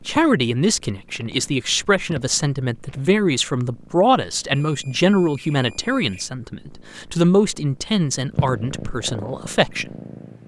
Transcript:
Charity in this connection is the expression of a sentiment that varies from the broadest and most general humanitarian sentiment to the most intense and ardent personal affection.